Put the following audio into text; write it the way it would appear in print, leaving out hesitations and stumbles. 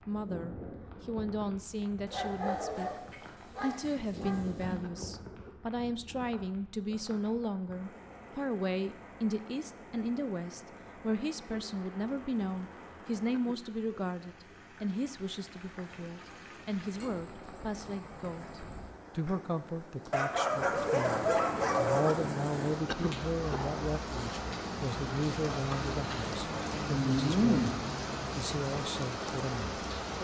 Mother, he went on, seeing that she would not speak, I too have been rebellious, but I am striving to be so no longer. Far away, in the east and in the west, where his person would never be known, his name was to be regarded, and his wishes to be fulfilled, and his word passed like gold. To her comfort, the clock struck 12, and all that now lay between her and that refuge was the usual round of the house, and Mrs. Warren, to see also for the night.